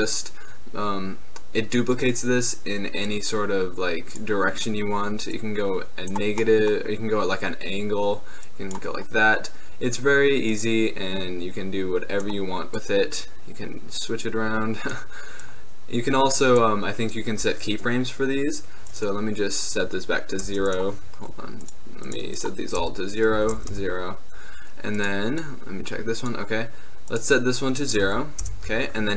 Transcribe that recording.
it duplicates this in any sort of like direction you want. You can go a negative, you can go at like an angle, you can go like that. It's very easy and you can do whatever you want with it. You can switch it around. You can also, I think you can set keyframes for these. So let me just set this back to 0. Hold on, let me set these all to 0, 0. And then, let me check this one, okay. Let's set this one to 0, okay, and then